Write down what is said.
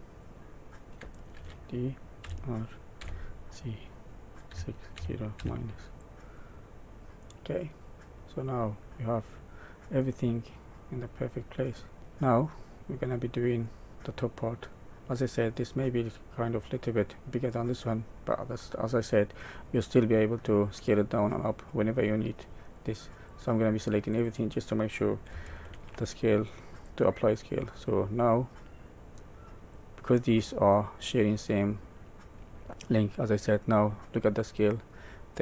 DRC60 minus. Okay, so now you have everything in the perfect place. Now we're gonna be doing the top part. As I said, this may be kind of little bit bigger than this one, but as I said, you'll still be able to scale it down and up whenever you need this. So I'm gonna be selecting everything just to make sure the scale, to apply scale. So now, because these are sharing same length, as I said, now look at the scale.